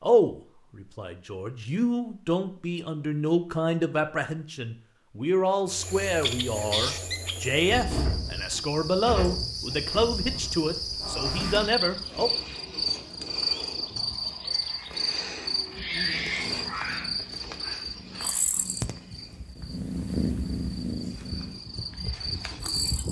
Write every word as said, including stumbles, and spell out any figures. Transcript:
"Oh," replied George, "you don't be under no kind of apprehension. We're all square, we are. J F, and a score below, with a clove hitched to it, so he done ever. Oh."